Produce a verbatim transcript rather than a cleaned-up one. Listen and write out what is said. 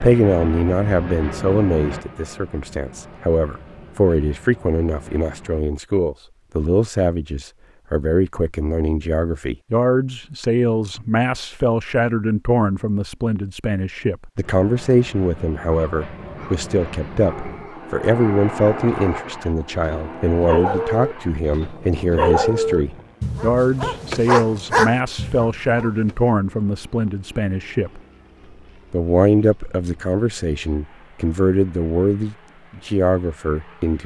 Paganel need not have been so amazed at this circumstance, however, for it is frequent enough in Australian schools. The little savages are very quick in learning geography. Yards, sails, masts fell shattered and torn from the splendid Spanish ship. The conversation with them, however, was still kept up, for everyone felt an interest in the child and wanted to talk to him and hear his history. Yards, sails, masts fell shattered and torn from the splendid Spanish ship. The wind-up of the conversation converted the worthy geographer into